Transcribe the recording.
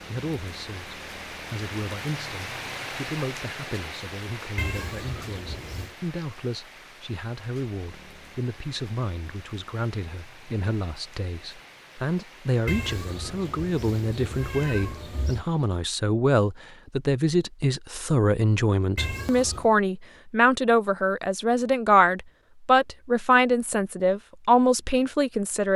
He had always sought, as it were by instinct, to promote the happiness of all who came within her influence, and doubtless she had her reward in the peace of mind which was granted her in her last days. And they are each of them so agreeable in their different way, and harmonize so well, that their visit is thorough enjoyment. Miss Corny mounted over her as resident guard, but refined and sensitive, almost painfully considerate